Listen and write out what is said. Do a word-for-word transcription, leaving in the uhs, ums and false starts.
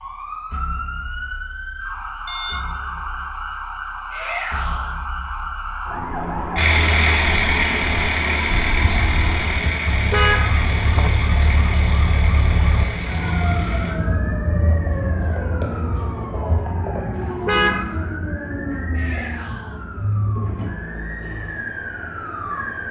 (no speech)